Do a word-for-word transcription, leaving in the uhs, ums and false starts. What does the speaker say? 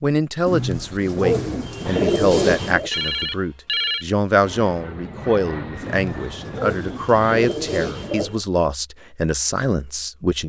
When intelligence reawakened and beheld that action of the brute, Jean Valjean recoiled with anguish and uttered a cry of terror. He was lost, and a silence which